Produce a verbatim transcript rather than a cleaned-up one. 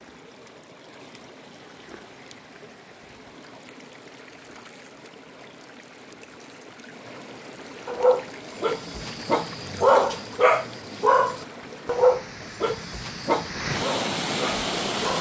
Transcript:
(no speech)